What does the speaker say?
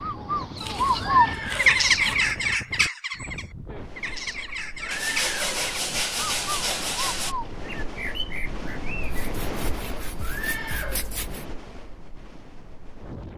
(no speech)